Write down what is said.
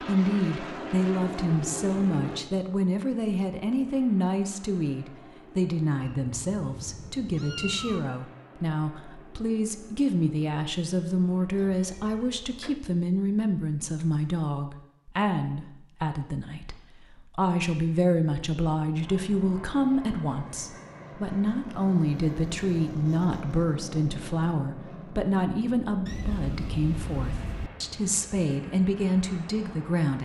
Indeed, they loved him so much that whenever they had anything nice to eat, they denied themselves to give it to Shiro. Now, please give me the ashes of the mortar, as I wish to keep them in remembrance of my dog. And, added the knight, I shall be very much obliged if you will come at once. But not only did the tree not burst into flower, but not even a bud came forth. His spade and began to dig the ground